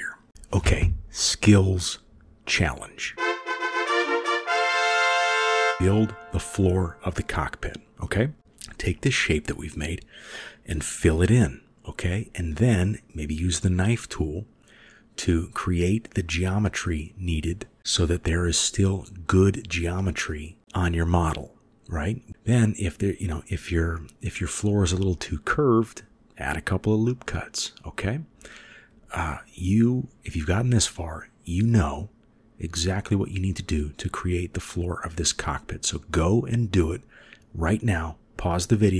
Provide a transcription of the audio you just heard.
Okay, skills challenge. Build the floor of the cockpit, okay? Take this shape that we've made and fill it in, okay? And then maybe use the knife tool to create the geometry needed so that there is still good geometry on your model, right? Then if your floor is a little too curved, add a couple of loop cuts, okay? If you've gotten this far, you know exactly what you need to do to create the floor of this cockpit. So go and do it right now. Pause the video.